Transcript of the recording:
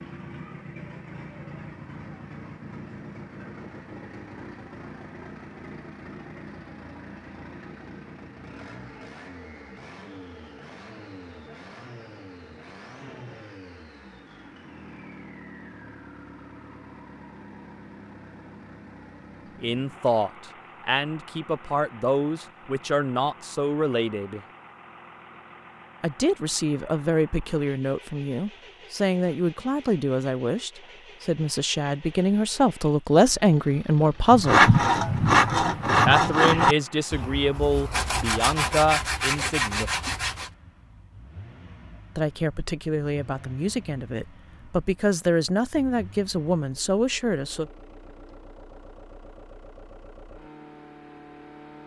In thought, and keep apart those which are not so related. I did receive a very peculiar note from you, saying that you would gladly do as I wished, said Mrs. Shadd, beginning herself to look less angry and more puzzled. Catherine is disagreeable, Bianca insignificant. That I care particularly about the music end of it, but because there is nothing that gives a woman so assured a